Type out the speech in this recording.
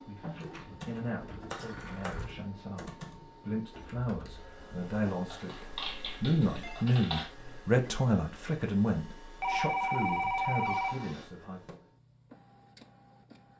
We paddled in and out of the silken air of Chansard, glimpsed flowers in a dallon street. Moonlight, noon, red twilight flickered and went, shot through with the terrible giddiness of hyper.